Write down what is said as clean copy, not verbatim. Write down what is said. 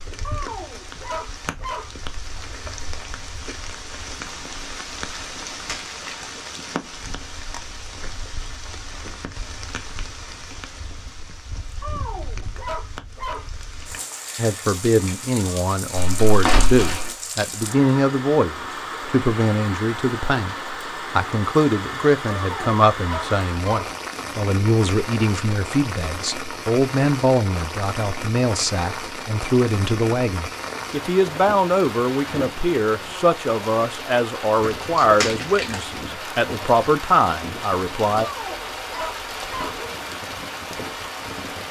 had forbidden anyone on board to do at the beginning of the voyage to prevent injury to the paint. I concluded that Griffin had come up in the same way. While the mules were eating from their feed bags, Old Man Bollinger brought out the mail sack and threw it into the wagon. If he is bound over, we can appear, such of us as are required as witnesses, at the proper time, I replied.